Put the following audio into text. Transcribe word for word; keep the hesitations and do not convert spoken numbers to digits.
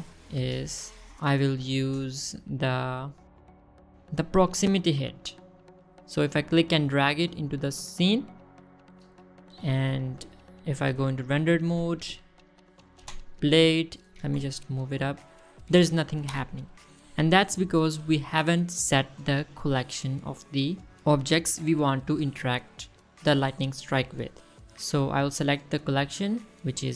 is I will use the the proximity hit. So if I click and drag it into the scene, and if I go into rendered mode, play it, let me just move it up, there's nothing happening. And that's because we haven't set the collection of the objects we want to interact the lightning strike with. So I will select the collection, which is